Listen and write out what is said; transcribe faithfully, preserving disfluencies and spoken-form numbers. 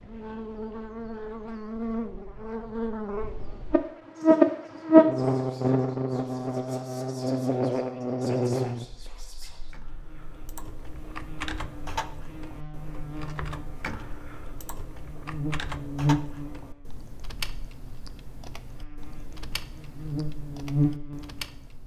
(no speech)